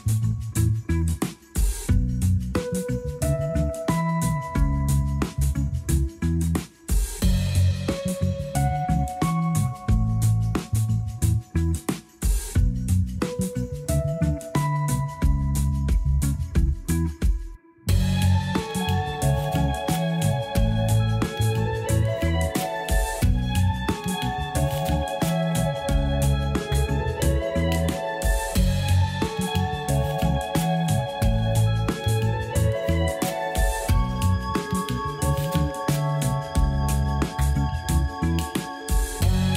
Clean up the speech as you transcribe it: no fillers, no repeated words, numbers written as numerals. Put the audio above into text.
(no speech)